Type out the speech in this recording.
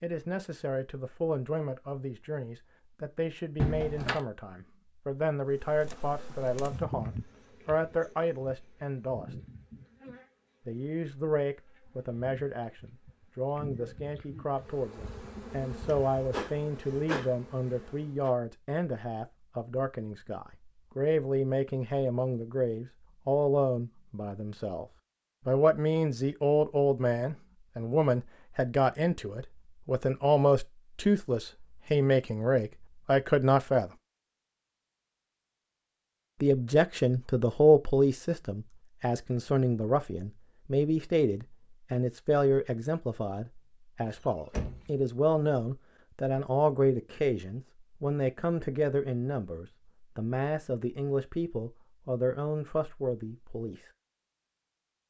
It is necessary to the full enjoyment of these journeys that they should be made in summertime, for then the retired spots that I love to haunt are at their idlest and dullest. They use the rake with a measured action, drawing the scanty crop towards them, and so I was fain to leave them under 3.5 yards of darkening sky, gravely making hay among the graves, all alone by themselves. By what means the old man and woman had got into it, with an almost toothless haymaking rake, I could not fathom. The objection to the whole police system, as concerning the ruffian, may be stated, and its failure exemplified, as follows. It is well known that on all great occasions, when they come together in numbers, the mass of the English people are their own trustworthy police.